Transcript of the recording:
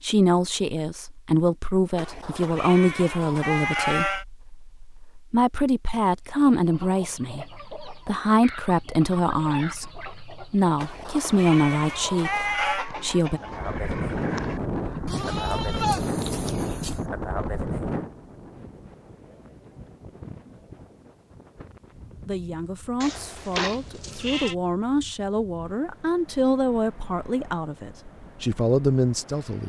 She knows she is, and will prove it if you will only give her a little liberty. My pretty pet, come and embrace me. The hind crept into her arms. Now, kiss me on my right cheek. She obeyed. The younger frogs followed through the warmer, shallow water until they were partly out of it. She followed them in stealthily,